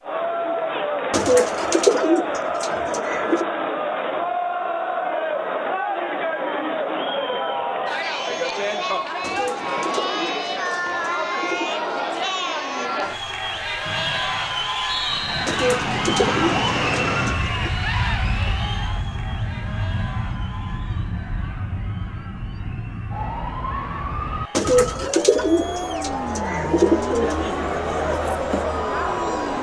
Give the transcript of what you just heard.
(no speech)